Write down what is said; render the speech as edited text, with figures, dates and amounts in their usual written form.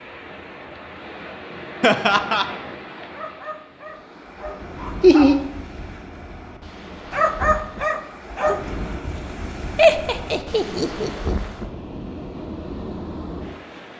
(no speech)